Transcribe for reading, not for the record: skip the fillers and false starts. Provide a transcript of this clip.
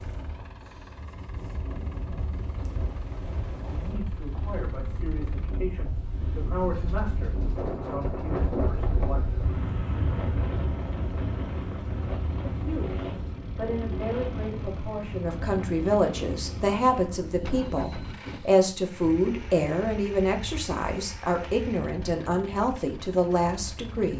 He needs to acquire by serious education the power to master without abusing the person's life. A few, but in a very great proportion of country villages, the habits of the people as to food, air, and even exercise are ignorant and unhealthy to the last degree.